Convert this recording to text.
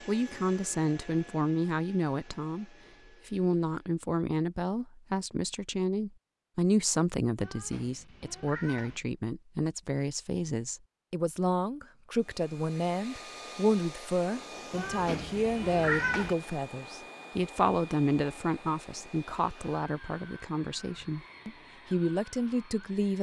Will you condescend to inform me how you know it, Tom, if you will not inform Annabelle? Asked Mr. Channing. I knew something of the disease, its ordinary treatment, and its various phases. It was long, crooked at one end, worn with fur, and tied here and there with eagle feathers. He had followed them into the front office and caught the latter part of the conversation. He reluctantly took leave